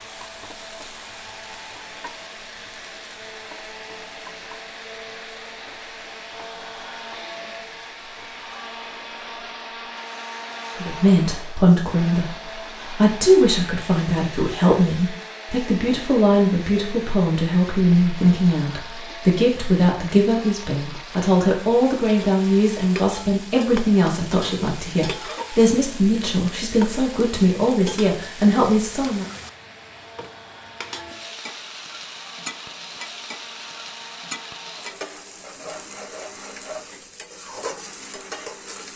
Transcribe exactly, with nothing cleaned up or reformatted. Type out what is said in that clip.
I admit, punned Glinda, I do wish I could find out if it would help me. Take the beautiful line of a beautiful poem to help you in your thinking out. The gift without the giver is bare. I told her all the Grey Gum news and gossip and everything else I thought she'd like to hear. There's Miss Mitchell. She's been so good to me all this year and helped me so much.